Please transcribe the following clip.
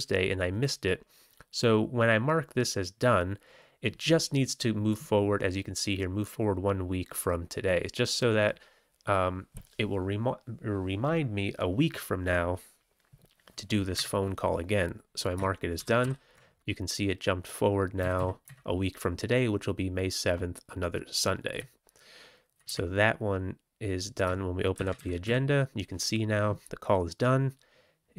Thursday and I missed it. So when I mark this as done, it just needs to move forward, as you can see here, move forward 1 week from today. It's just so that it will remind me a week from now to do this phone call again. So I mark it as done. You can see it jumped forward now a week from today, which will be May 7th, another Sunday. So that one is done. When we open up the agenda, you can see now the call is done.